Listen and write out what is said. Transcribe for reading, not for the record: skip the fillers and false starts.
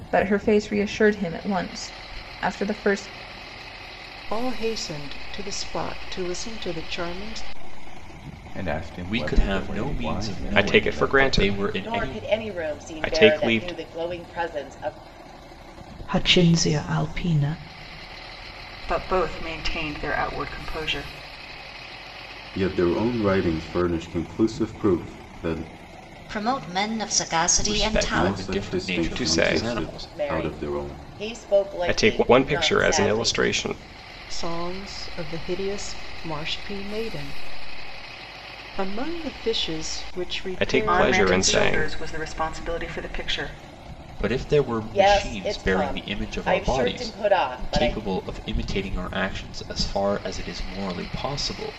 but her face reassured him at once. After the first... All hastened to the spot to listen to the charming... and asked him. We could have no means of knowing. I take it for granted. They were in any room seen. I take leave. The glowing presence of Hutchinsia alpina. But both maintained their outward composure. Yet their own writings furnish conclusive proof that promote men of sagacity and talent to say out of their own. I take one picture as an illustration. Songs of the hideous marsh-pea maiden. Among the fishes which I take pleasure in saying was the responsibility for the picture. But if there were machines bearing the image of our bodies, capable of imitating our actions as far as it is morally possible,